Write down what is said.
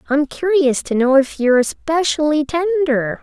I'm curious to know if you're especially tender.